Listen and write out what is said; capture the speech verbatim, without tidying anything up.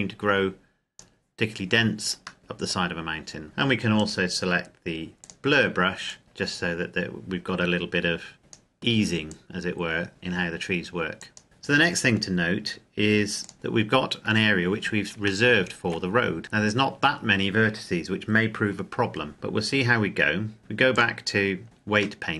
to grow particularly dense up the side of a mountain. And we can also select the blur brush just so that the, we've got a little bit of easing, as it were, in how the trees work. So the next thing to note is that we've got an area which we've reserved for the road. Now there's not that many vertices, which may prove a problem, but we'll see how we go. We go back to weight paint.